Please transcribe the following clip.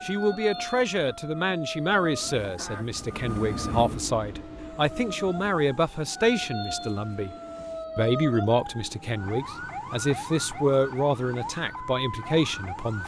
"She will be a treasure to the man she marries, sir," said Mr. Kenwigs, half aside. "I think she'll marry above her station, Mr. Lumby." "Baby," remarked Mr. Kenwigs, as if this were rather an attack by implication upon the